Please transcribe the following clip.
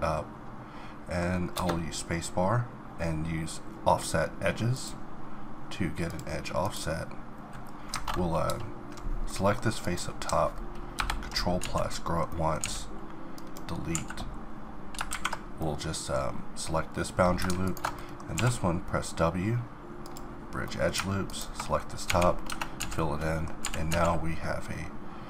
up, and I will use spacebar and use offset edges to get an edge offset. We'll select this face up top, Control plus, grow it once, delete. We'll just select this boundary loop, and this one press W, bridge edge loops, select this top, fill it in, and now we have a